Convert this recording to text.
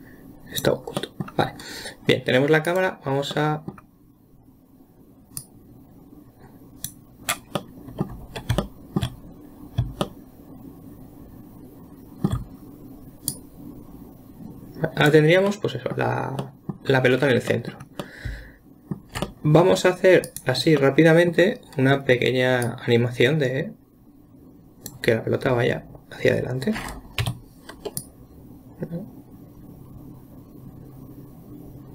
Está oculto. Vale. Bien, tenemos la cámara. Vamos a... Ahora tendríamos, pues eso, la pelota en el centro. Vamos a hacer así rápidamente una pequeña animación de que la pelota vaya hacia adelante.